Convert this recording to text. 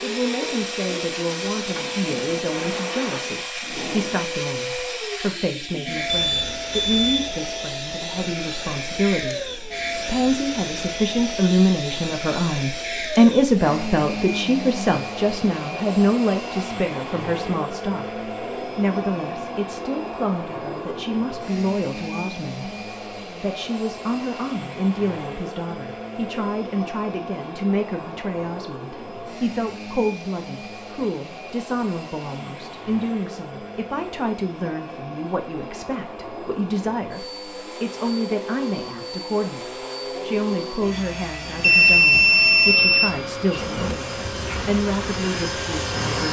It will make him say that your want of zeal is owing to jealousy." He stopped a moment. Her face made him afraid. It relieved this friend of a heavy responsibility. Pansy had a sufficient illumination of her own, and Isabel felt that she herself just now had no light to spare from her small stock. Nevertheless, it still clung to her that she must be loyal to Osmond, that she was on her honour in dealing with his daughter. He tried and tried again to make her betray Osmond. He felt cold-blooded, cruel, dishonourable almost, in doing so. "If I try to learn from you what you expect, what you desire, it's only that I may act accordingly." She only pulled her hand out of his own, which he tried still to hold, and rapidly withdrew from the room.